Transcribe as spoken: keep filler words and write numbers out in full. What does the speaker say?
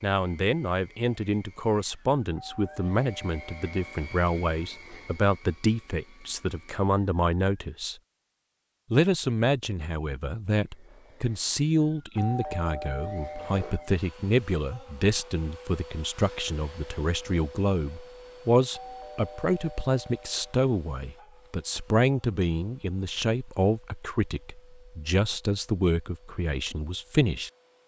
Now and then I have entered into correspondence with the management of the different railways about the defects that have come under my notice. Let us imagine, however, that, concealed in the cargo of hypothetic nebula destined for the construction of the terrestrial globe, was a protoplasmic stowaway that sprang to being in the shape of a critic, just as the work of creation was finished.